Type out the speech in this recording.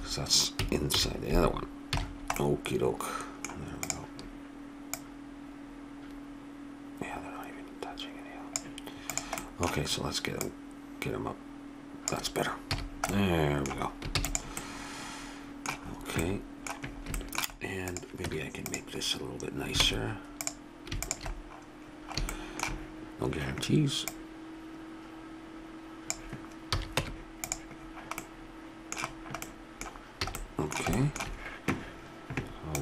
because that's inside the other one. Okie doke. There we go. Yeah, they're not even touching it. Okay, so let's get them up. That's better. There we go. Okay. And maybe I can make this a little bit nicer. No guarantees. Okay.